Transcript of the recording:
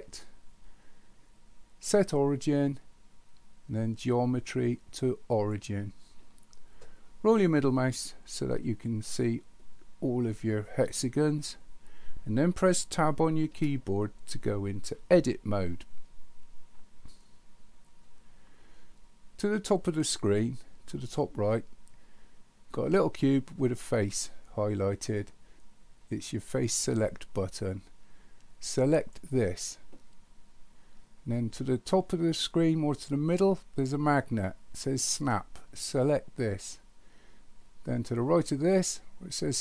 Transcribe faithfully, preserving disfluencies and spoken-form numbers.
set origin, and then geometry to origin. Roll your middle mouse so that you can see all of your hexagons, and then press tab on your keyboard to go into edit mode. To the top of the screen, to the top right, got a little cube with a face highlighted. It's your face select button. Select this. And then to the top of the screen or to the middle, there's a magnet. It says snap. Select this. Then to the right of this, where it says